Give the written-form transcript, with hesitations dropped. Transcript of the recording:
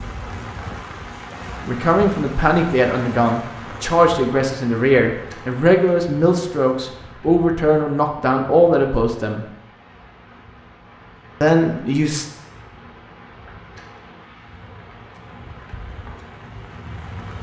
Recovering from the panic they had undergone, charged the aggressors in the rear, and Regular's mill strokes overturned or knocked down all that opposed them. Then used